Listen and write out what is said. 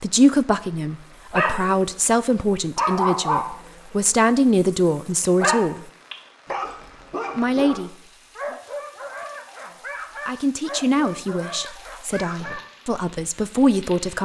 The Duke of Buckingham, a proud, self-important individual, was standing near the door and saw it all. "My lady." "I can teach you now if you wish," said I, "for others before you thought of coming."